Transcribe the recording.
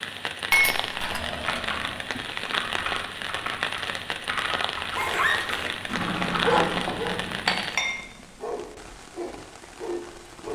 (no speech)